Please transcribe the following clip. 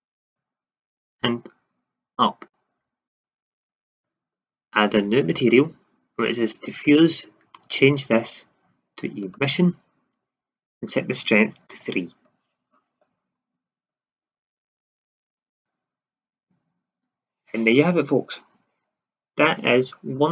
and up. Add a new material, which is diffuse. Change this to emission and set the strength to 3. And there you have it, folks. That is one